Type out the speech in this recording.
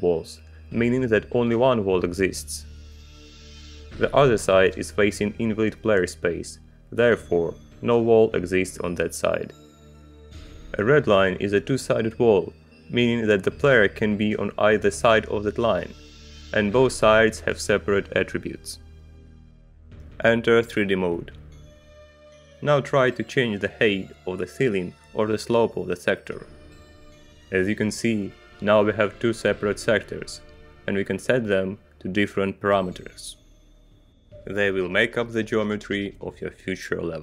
walls, meaning that only one wall exists. The other side is facing invalid player space, therefore no wall exists on that side. A red line is a two-sided wall, meaning that the player can be on either side of that line, and both sides have separate attributes. Enter 3D mode. Now try to change the height of the ceiling or the slope of the sector. As you can see, now we have two separate sectors, and we can set them to different parameters. They will make up the geometry of your future level.